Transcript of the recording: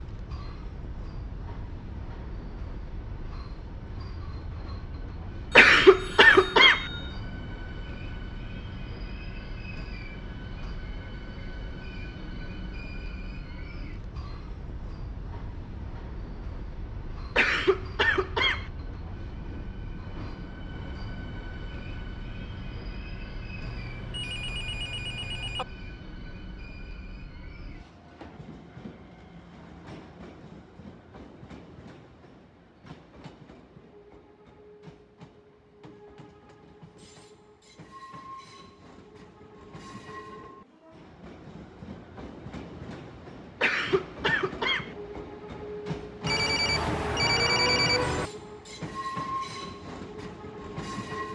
(no speech)